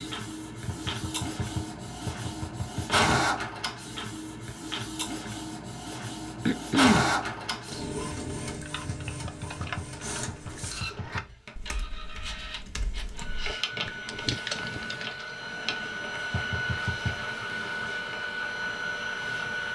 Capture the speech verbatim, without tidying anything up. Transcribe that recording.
(no speech)